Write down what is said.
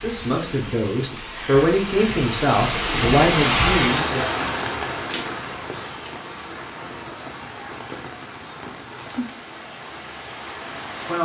This must have dozed, for when he came to himself, the light had changed.